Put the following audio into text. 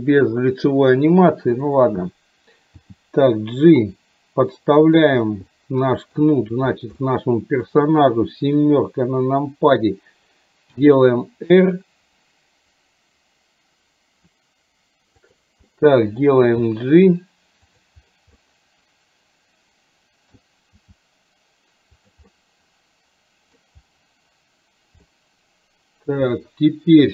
без лицевой анимации. Ну ладно. Так, G. Подставляем наш кнут, значит, нашему персонажу 7 на нампаде. Делаем R. Так, делаем G. Так, теперь